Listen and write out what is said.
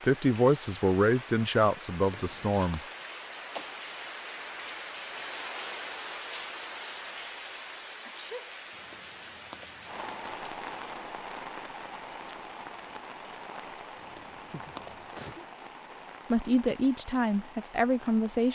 50 voices were raised in shouts above the storm. Must either each time have every conversation